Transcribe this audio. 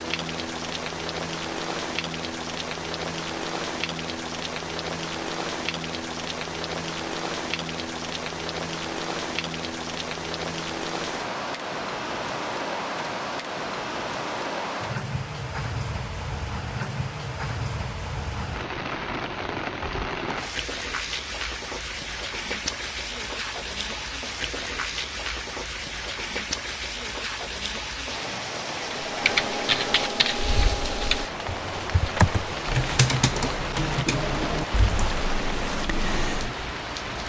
(no speech)